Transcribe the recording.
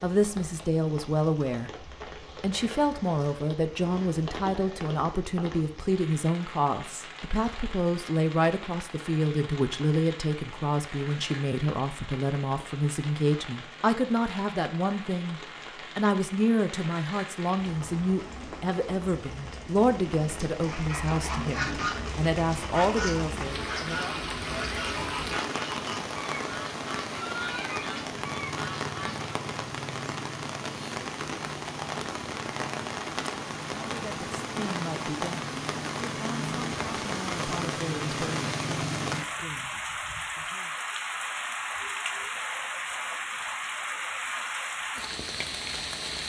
Of this Mrs. Dale was well aware, and she felt, moreover, that John was entitled to an opportunity of pleading his own cause. The path proposed lay right across the field into which Lily had taken Crosbie when she made her offer to let him off from his engagement. I could not have that one thing, and I was nearer to my heart's longings than you have ever been. Lord De Guest had opened his house to him, and had asked all the Dales there.